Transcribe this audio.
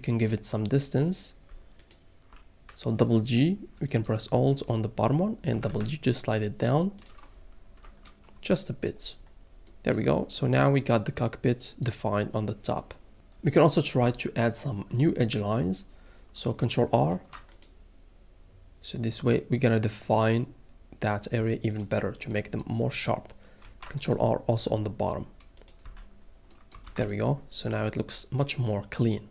We can give it some distance. So double G, we can press Alt on the bottom one and double G to slide it down just a bit. There we go. So now we got the cockpit defined on the top. We can also try to add some new edge lines. So Control R. So this way we're gonna define that area even better to make them more sharp. Control R also on the bottom. There we go. So now it looks much more clean.